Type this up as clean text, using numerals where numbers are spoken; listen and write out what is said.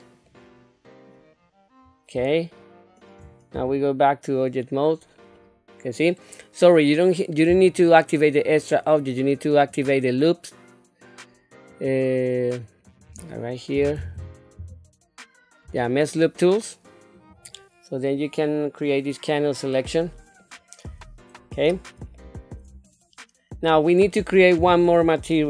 Okay. Now we go back to object mode. Okay, see? Sorry, you don't need to activate the extra object. You need to activate the loops. Right here. Yeah, mesh loop tools. So then you can create this kind of selection. Okay. Now we need to create one more material